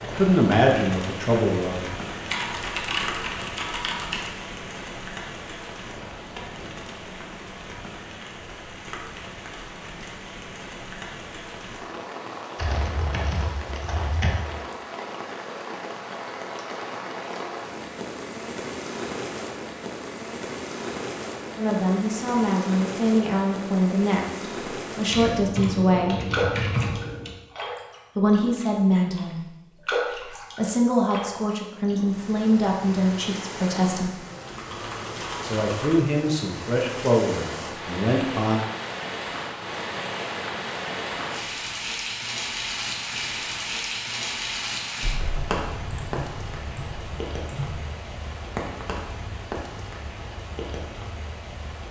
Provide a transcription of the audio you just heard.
Couldn't imagine what the trouble was. One of them, he saw Magdalene standing out on the point of the nest, a short distance away. The one he said Magdalene. A single hot scorch of crimson flamed up into her cheeks, protesting. So I threw him some fresh clover and went on.